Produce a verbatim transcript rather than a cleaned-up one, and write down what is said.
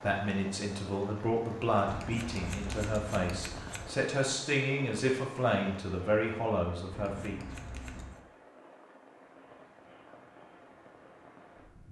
That minute's interval had brought the blood beating into her face, set her stinging as if aflame to the very hollows of her feet.